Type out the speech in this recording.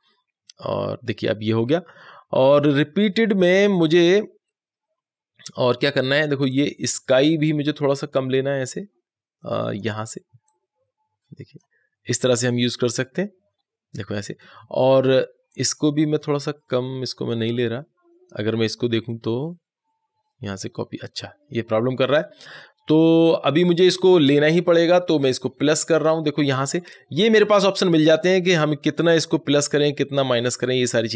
और देखिए अब ये हो गया। और रिपीटेड में मुझे और क्या करना है, देखो ये स्काई भी मुझे थोड़ा सा कम लेना है ऐसे, यहाँ से देखिए इस तरह से हम यूज़ कर सकते हैं, देखो ऐसे। और इसको भी मैं थोड़ा सा कम, इसको मैं नहीं ले रहा, अगर मैं इसको देखूं तो यहाँ से कॉपी, अच्छा ये प्रॉब्लम कर रहा है, तो अभी मुझे इसको लेना ही पड़ेगा, तो मैं इसको प्लस कर रहा हूँ। देखो यहाँ से ये मेरे पास ऑप्शन मिल जाते हैं कि हम कितना इसको प्लस करें कितना माइनस करें, ये सारी